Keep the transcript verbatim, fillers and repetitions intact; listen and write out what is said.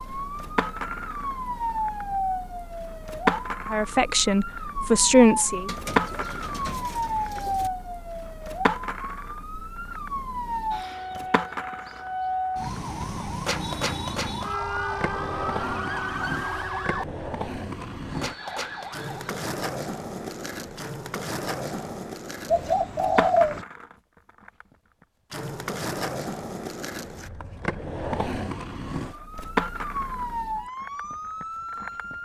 Her affection for Struensee.